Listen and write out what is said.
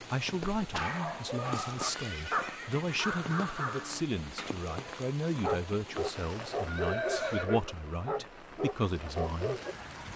I shall write on as long as I stay, though I should have nothing but cylinders to write, for I know you divert yourselves of nights with what I write, because it is mine.